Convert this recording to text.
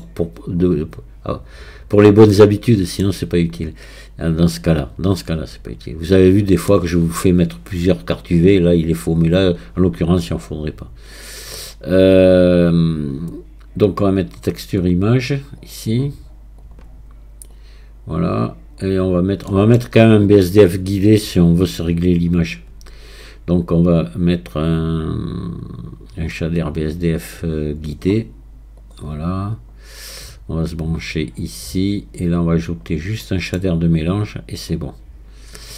pour les bonnes habitudes, sinon c'est pas utile. Dans ce cas-là, c'est pas utile. Vous avez vu des fois que je vous fais mettre plusieurs cartes UV, là il est faux, mais là, en l'occurrence, il n'en faudrait pas. Donc on va mettre texture image ici. Voilà. Et on va mettre quand même un BSDF guidé si on veut se régler l'image. Donc on va mettre un shader BSDF guidé. Voilà. On va se brancher ici et là on va ajouter juste un shader de mélange et c'est bon.